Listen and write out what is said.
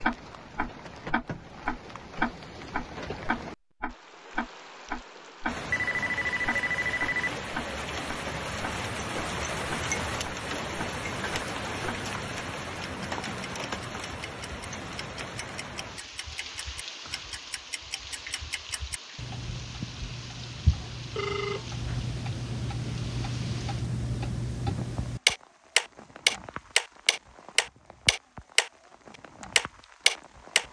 (no speech)